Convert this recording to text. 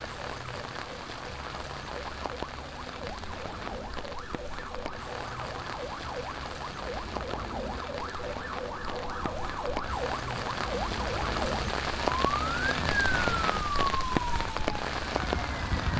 (no speech)